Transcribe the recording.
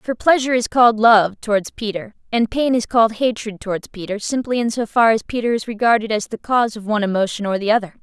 For pleasure is called love towards Peter, and pain is called hatred towards Peter, simply insofar as Peter is regarded as the cause of one emotion or the other.